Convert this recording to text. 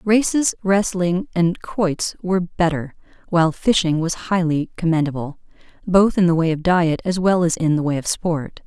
Races, wrestling, and quoits were better, while fishing was highly commendable, both in the way of diet as well as in the way of sport.